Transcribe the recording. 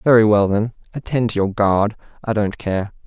Very well then, attend to your guard. I don't care.